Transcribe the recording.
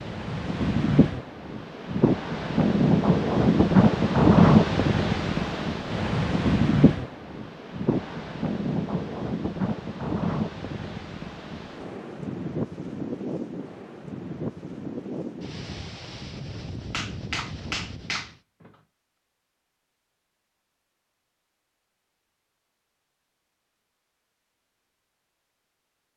(no speech)